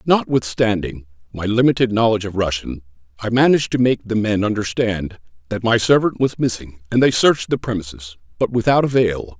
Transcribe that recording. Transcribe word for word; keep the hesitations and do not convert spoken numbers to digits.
Notwithstanding my limited knowledge of Russian, I managed to make the men understand that my servant was missing, and they searched the premises, but without avail.